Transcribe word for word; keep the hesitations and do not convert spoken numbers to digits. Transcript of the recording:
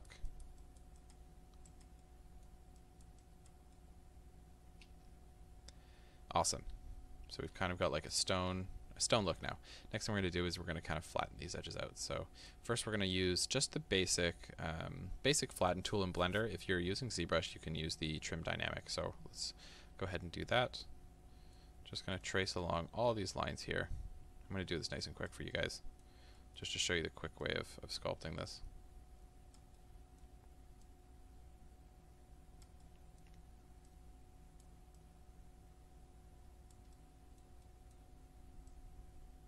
Awesome. So we've kind of got like a stone, a stone look now. Next thing we're going to do is we're going to kind of flatten these edges out. So first we're going to use just the basic, um, basic flatten tool in Blender. If you're using ZBrush, you can use the trim dynamic. So let's go ahead and do that. Just going to trace along all these lines here. I'm going to do this nice and quick for you guys, just to show you the quick way of, of sculpting this.